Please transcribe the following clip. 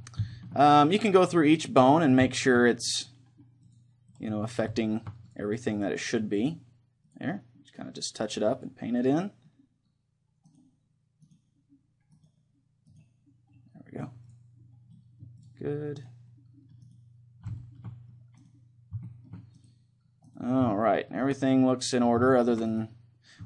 You can go through each bone and make sure it's, you know, affecting everything that it should be. There, kind of just touch it up and paint it in. There we go. Good. All right, everything looks in order other than